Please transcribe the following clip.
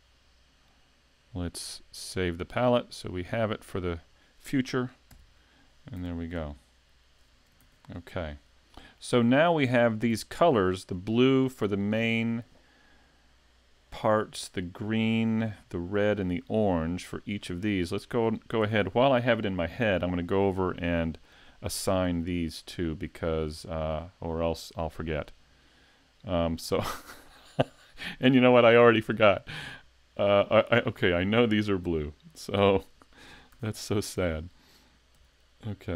Let's save the palette so we have it for the future. And there we go. Okay. So now we have these colors, the blue for the main parts, the green, the red, and the orange for each of these. Let's go ahead. While I have it in my head, I'm going to go over and assign these two because, or else I'll forget. So, and you know what? I already forgot. Okay, I know these are blue. So, that's so sad. Okay.